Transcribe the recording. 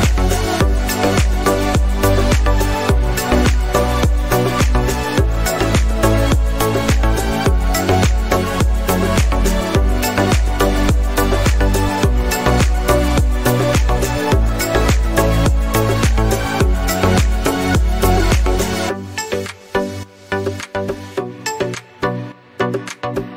(no speech)